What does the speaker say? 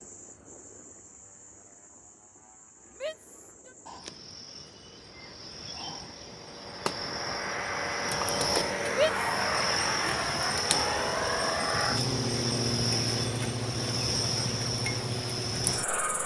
(no speech)